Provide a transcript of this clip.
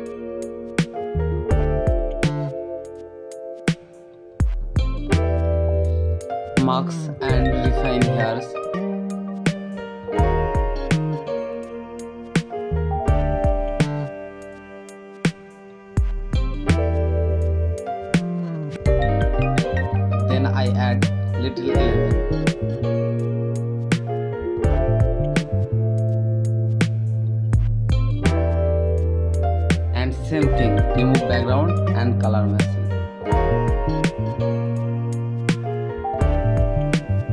Marks and refine hairs. Then I add little element. And same thing, remove background and color matching.